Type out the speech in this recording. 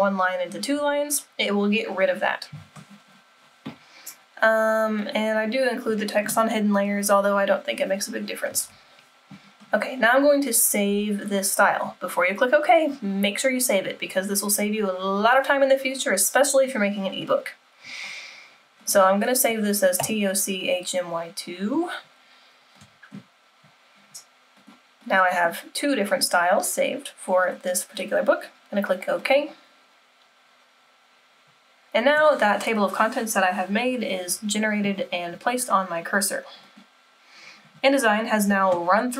1 line into 2 lines, it will get rid of that. And I do include the text on hidden layers, although I don't think it makes a big difference. Okay, now I'm going to save this style. Before you click OK, make sure you save it, because this will save you a lot of time in the future, especially if you're making an ebook. So I'm going to save this as TOCHMY2. Now I have 2 different styles saved for this particular book. I'm going to click OK. And now that table of contents that I have made is generated and placed on my cursor. InDesign has now run through